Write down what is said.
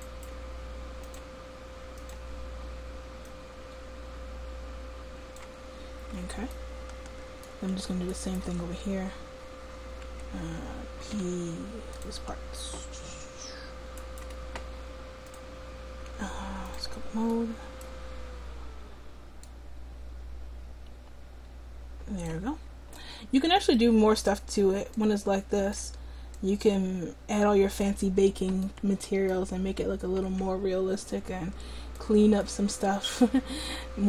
Okay. I'm just going to do the same thing over here. P, this part. Scope mode. There we go. You can actually do more stuff to it when it's like this. You can add all your fancy baking materials and make it look a little more realistic and clean up some stuff.